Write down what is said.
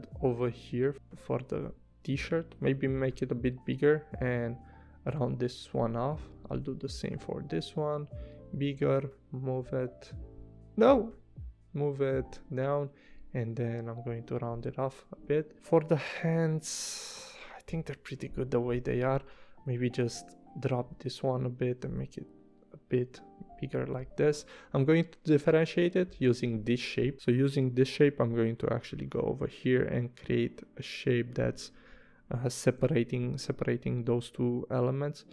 over here for the t-shirt. Maybe make it a bit bigger and round this one off. I'll do the same for this one. Bigger, move it, no, move it down, and then I'm going to round it off a bit. For the hands, I think they're pretty good the way they are. Maybe just drop this one a bit and make it a bit bigger like this. I'm going to differentiate it using this shape. So using this shape, I'm going to actually go over here and create a shape that's separating those two elements.